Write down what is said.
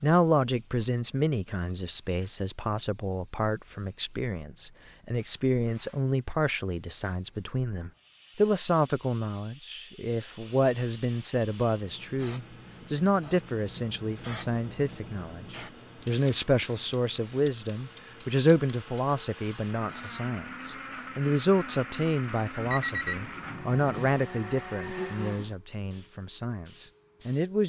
Now logic presents many kinds of space as possible apart from experience, and experience only partially decides between them. Philosophical knowledge, if what has been said above is true, does not differ essentially from scientific knowledge. There is no special source of wisdom which is open to philosophy but not to science, and the results obtained by philosophy are not radically different from those obtained from science. And it was